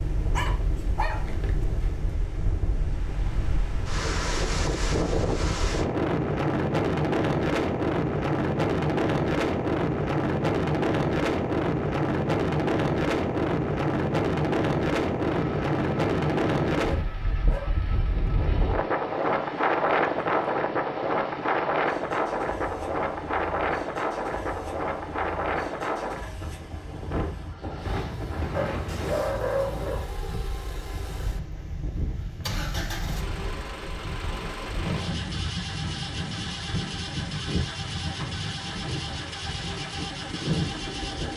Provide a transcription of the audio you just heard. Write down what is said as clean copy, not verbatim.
(no speech)